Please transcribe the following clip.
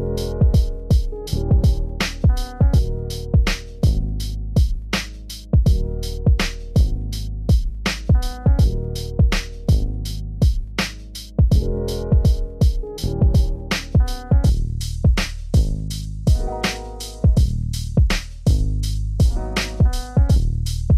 (no speech)